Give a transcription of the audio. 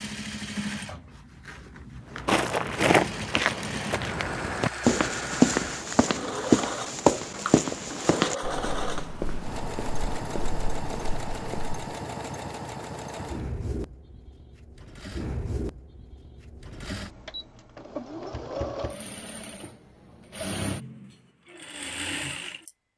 (no speech)